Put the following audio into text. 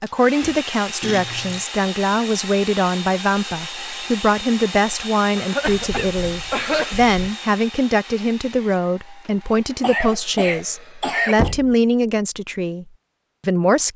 According to the count's directions, Danglars was waited on by Vampa, who brought him the best wine and fruits of Italy. Then, having conducted him to the road and pointed to the post chaise, left him leaning against a tree. Even more